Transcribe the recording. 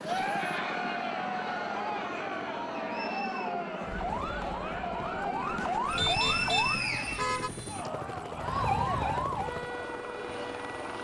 (no speech)